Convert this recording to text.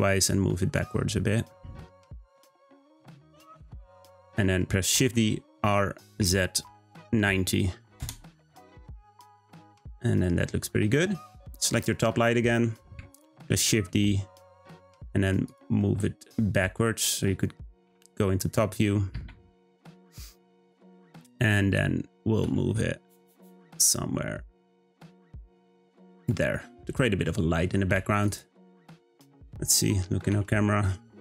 twice and move it backwards a bit. And then press Shift D, RZ90. And then that looks pretty good. Select your top light again, press Shift D, and then move it backwards. So you could go into top view. And then we'll move it somewhere there to create a bit of a light in the background. Let's see, look in our camera.